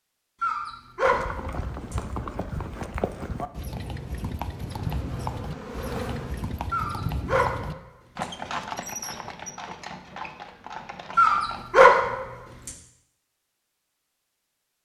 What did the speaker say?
(no speech)